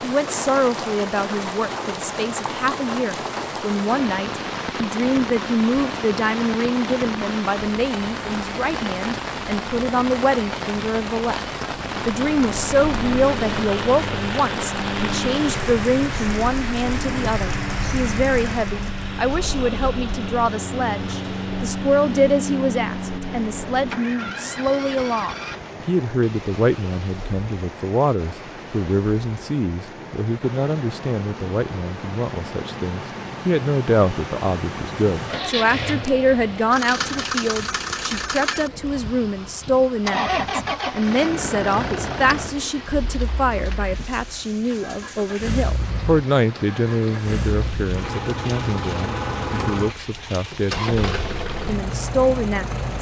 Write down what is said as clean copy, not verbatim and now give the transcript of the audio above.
He went sorrowfully about his work for the space of half a year, when one night he dreamed that he moved the diamond ring given him by the lady from his right hand and put it on the wedding finger of the left. The dream was so real that he awoke at once and changed the ring from one hand to the other. "He is very heavy. I wish you would help me to draw the sledge." The Squirrel did as he was asked, and the sledge moved slowly along. He had heard that the white man had come to look for waters, for rivers and seas, though he could not understand that the white man could want all such things. He had no doubt that the object was good. So after Peter had gone out to the field, she crept up to his room and stole the napkins, and then set off as fast as she could to the fire by a path she knew of over the hill. Toward night they generally made their appearance at the camping ground with the looks of half-dead men. And then stole the napkins.